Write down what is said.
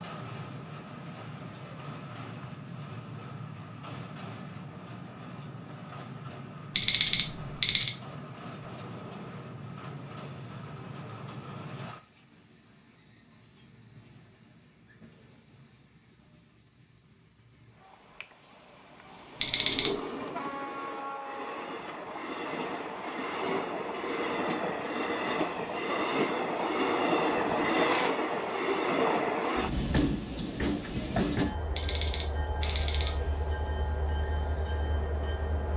(no speech)